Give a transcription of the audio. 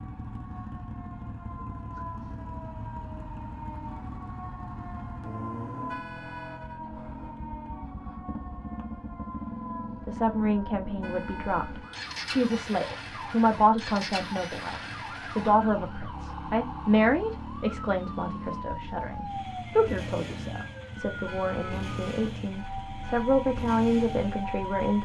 The submarine campaign would be dropped. She is a slave, whom I bought at Constantinople, the daughter of a prince. Married? Exclaimed Monte Cristo, shuddering. Who could have told you so? Said the war in 1918. Several battalions of infantry were in